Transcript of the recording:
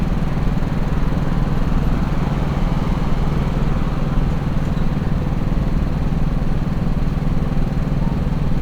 (no speech)